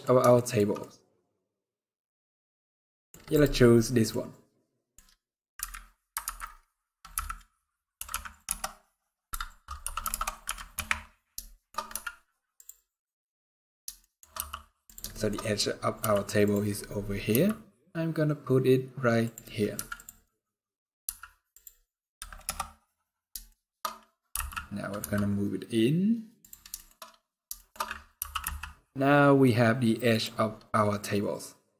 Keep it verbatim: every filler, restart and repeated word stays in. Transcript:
of our tables. Yeah, let's choose this one. So the edge of our table is over here. I'm gonna put it right here. Now we're gonna move it in. Now we have the edge of our tables.